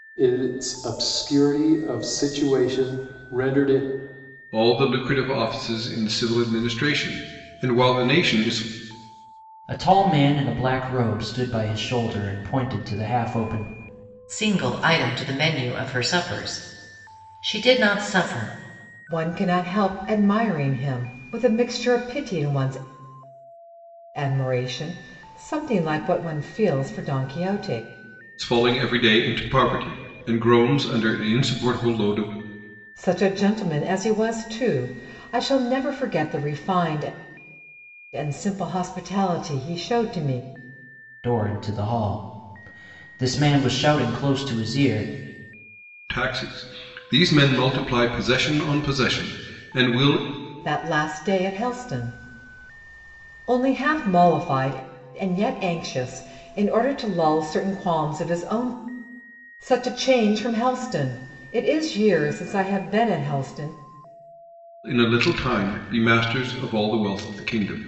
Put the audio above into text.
Its obscurity of situation rendered it all the lucrative offices in the civil administration, and while the nation is... A tall man in a black robe stood by his shoulder and pointed to the half-open single item to the menu of her suppers. She did not suffer. One cannot help admiring him, with a mixture of pity in one's admiration, something like what one feels for Don Quixote. Falling every day into poverty, and groans under an insupportable load of... Such a gentleman as he was, too. I shall never forget the refined and simple hospitality he showed to me. Door into the hall. This man was shouting close to his ear. Taxes. These men multiply possession on possession, and will... That last day at Helston. Only half mollified, and yet anxious, in order to lull certain qualms of his own. Such a change from Helston. It is years since I have been at Helston. In a little time, be masters of all the wealth of the kingdom.